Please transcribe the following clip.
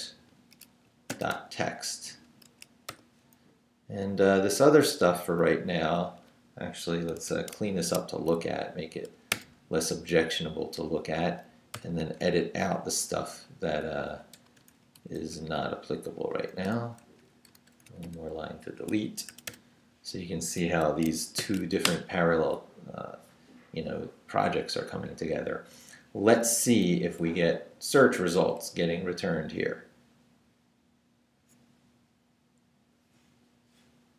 text. And this other stuff for right now, actually let's clean this up to look at, make it less objectionable to look at, and then edit out the stuff that is not applicable right now. One more line to delete. So you can see how these two different parallel projects are coming together. Let's see if we get search results getting returned here.